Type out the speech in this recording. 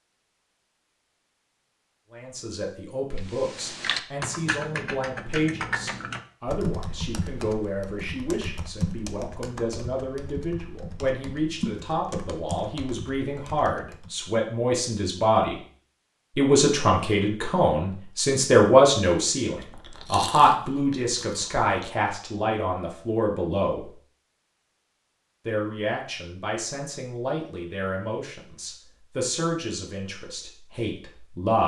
Glances at the open books and sees only blank pages. Otherwise, she can go wherever she wishes and be welcomed as another individual. When he reached the top of the wall, he was breathing hard. Sweat moistened his body. It was a truncated cone, since there was no ceiling. A hot blue disk of sky cast light on the floor below. Their reaction by sensing lightly their emotions, the surges of interest, hate, love,